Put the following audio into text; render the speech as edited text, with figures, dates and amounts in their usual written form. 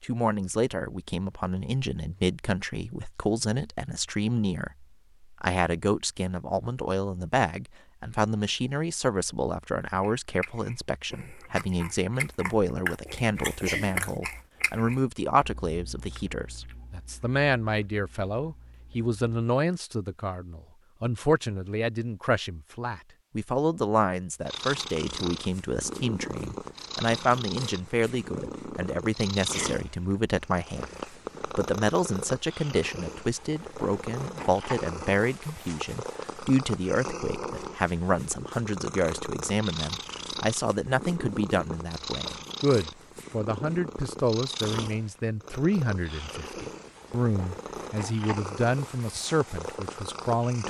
2 mornings later, we came upon an engine in mid-country, with coals in it and a stream near. I had a goat skin of almond oil in the bag, and found the machinery serviceable after an hour's careful inspection, having examined the boiler with a candle through the manhole, and removed the autoclaves of the heaters. That's the man, my dear fellow. He was an annoyance to the Cardinal. Unfortunately, I didn't crush him flat. We followed the lines that first day till we came to a steam train, and I found the engine fairly good, and everything necessary to move it at my hand. But the metal's in such a condition of twisted, broken, vaulted, and buried confusion, due to the earthquake, that having run some hundreds of yards to examine them, I saw that nothing could be done in that way. Good. For the 100 pistoles there remains then 350. Room, as he would have done from a serpent which was crawling